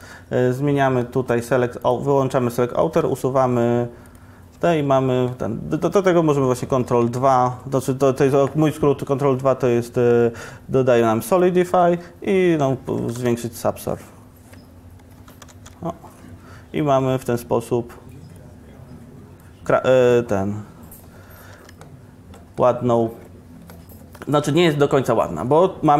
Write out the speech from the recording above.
Zmieniamy tutaj wyłączamy Select Outer, usuwamy i mamy do tego możemy właśnie Ctrl 2, to jest mój skrót Ctrl 2 to jest dodaje nam Solidify i zwiększyć Subsurf. I mamy w ten sposób ładną, znaczy nie jest do końca ładna, bo mamy